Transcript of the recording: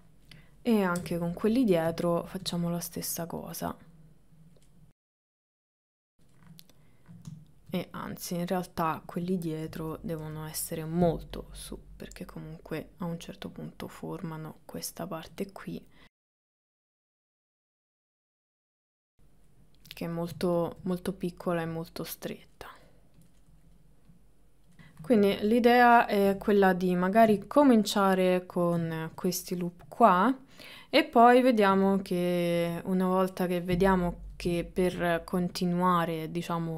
E anche con quelli dietro facciamo la stessa cosa. E anzi, in realtà quelli dietro devono essere molto su, perché comunque a un certo punto formano questa parte qui, che è molto, molto piccola e molto stretta. Quindi l'idea è quella di magari cominciare con questi loop qua e poi vediamo che una volta che vediamo che per continuare, diciamo,